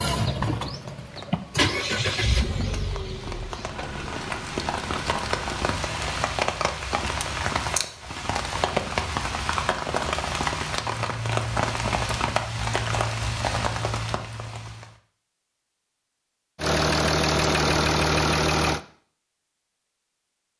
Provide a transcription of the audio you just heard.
(no speech)